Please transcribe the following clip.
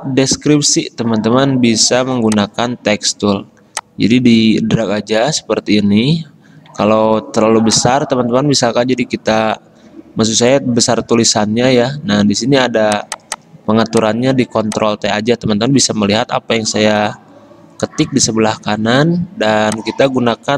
deskripsi, teman-teman bisa menggunakan text tool. Jadi di drag aja seperti ini. Kalau terlalu besar, teman-teman misalkan jadi kita, maksud saya besar tulisannya ya. Nah, di sini ada pengaturannya di Ctrl T aja, teman-teman bisa melihat apa yang saya ketik di sebelah kanan, dan kita gunakan